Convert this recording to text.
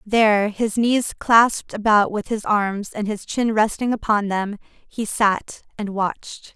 There, his knees clasped about with his arms and his chin resting upon them, he sat and watched.